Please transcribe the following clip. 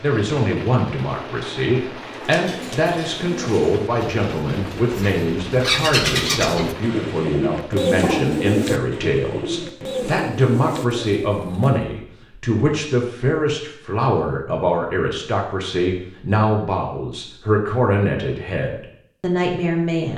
There is only one democracy, and that is controlled by gentlemen with names that hardly sound beautiful enough to mention in fairy tales. That democracy of money, to which the fairest flower of our aristocracy now bows her coroneted head. The Nightmare Man.